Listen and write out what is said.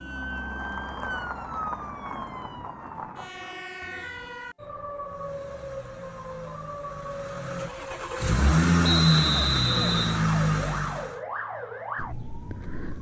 (no speech)